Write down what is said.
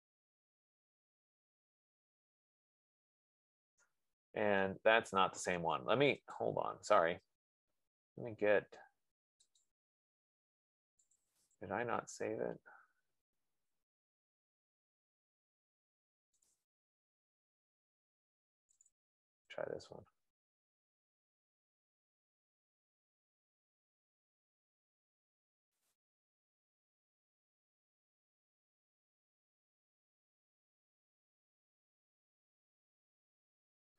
And that's not the same one. Let me, hold on, sorry. Let me get, did I not save it? Try this one.